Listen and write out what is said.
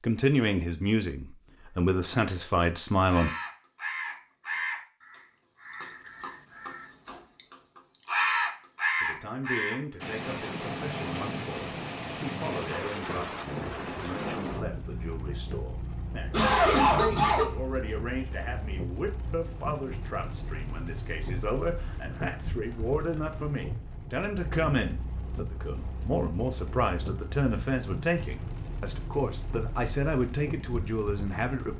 Continuing his musing, and with a satisfied smile on for the time being, to take up his profession once more, he followed her in custody. The merchant left the jewelry store. Already arranged to have me whip her father's trout stream when this case is over, and that's reward enough for me. Tell him to come in, said the Colonel, more and more surprised at the turn affairs were taking. Of course, but I said I would take it to a jeweler's and have it repaired.